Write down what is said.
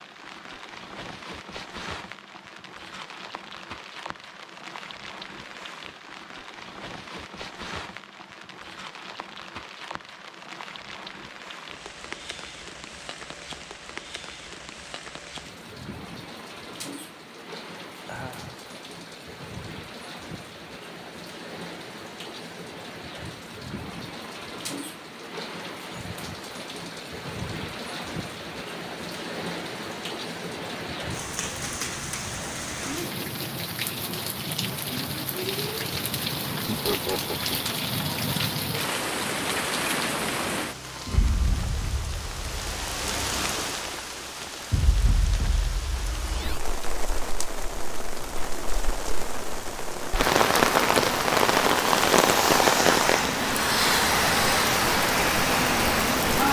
(no speech)